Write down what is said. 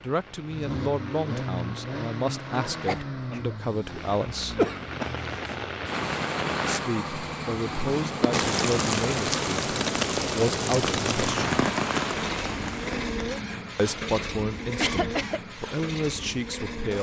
Direct to me and Lord Longtowns, and I must ask it, under cover to Alice. Sleep, or repose as the word may misspeak, was out of the question, but for an instant, for Eleanor's cheeks were pale,